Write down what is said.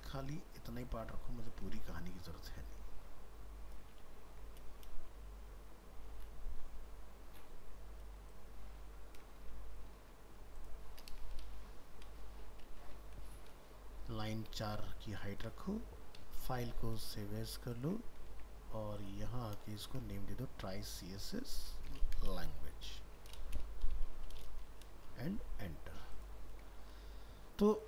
खाली इतना ही पार्ट रखो, मुझे पूरी कहानी की जरूरत है नहीं। लाइन 4 की हाइट रखो, फाइल को सेव एज कर लो और यहाँ आके इसको नेम दे दो try CSS language and enter. तो